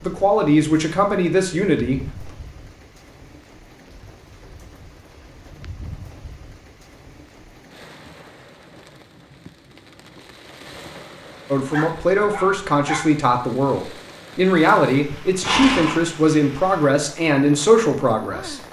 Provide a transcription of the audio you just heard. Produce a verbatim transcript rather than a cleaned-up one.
The qualities which accompany this unity from what Plato first consciously taught the world. In reality, its chief interest was in progress and in social progress.